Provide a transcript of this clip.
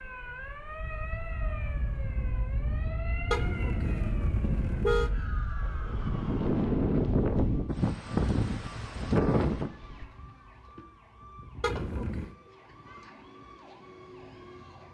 (no speech)